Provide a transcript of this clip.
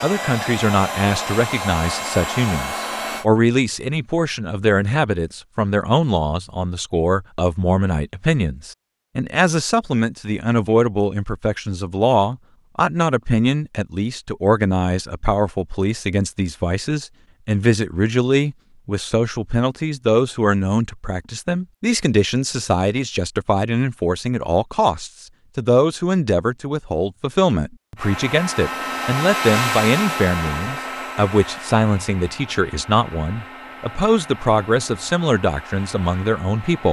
Other countries are not asked to recognize such unions or release any portion of their inhabitants from their own laws on the score of Mormonite opinions. And as a supplement to the unavoidable imperfections of law, ought not opinion at least to organize a powerful police against these vices and visit rigidly with social penalties those who are known to practice them? These conditions society is justified in enforcing at all costs to those who endeavor to withhold fulfillment. Preach against it, and let them, by any fair means, of which silencing the teacher is not one, oppose the progress of similar doctrines among their own people.